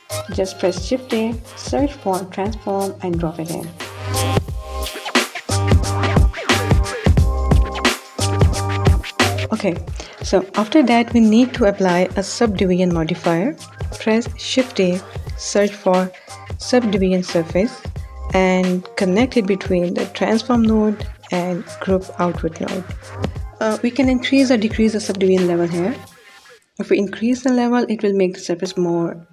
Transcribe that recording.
Just press Shift A, search for transform and drop it in. Okay, so after that we need to apply a subdivision modifier. Press Shift A, search for subdivision surface and connect it between the transform node and group output node. We can increase or decrease the subdivision level here. If we increase the level, it will make the surface more